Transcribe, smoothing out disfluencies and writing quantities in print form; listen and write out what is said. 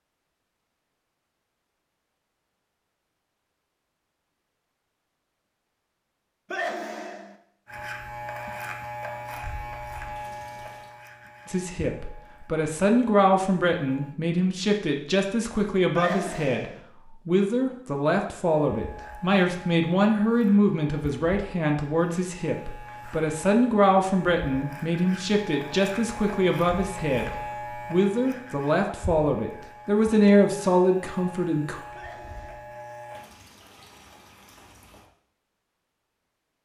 His hip, but a sudden growl from Breton made him shift it just as quickly above his head. Whither the left followed it. Myers made one hurried movement of his right hand towards his hip, but a sudden growl from Breton made him shift it just as quickly above his head. Whither the left followed it. There was an air of solid comfort and calm.